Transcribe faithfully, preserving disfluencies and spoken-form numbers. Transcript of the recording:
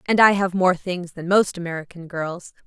And I have more things than most American girls.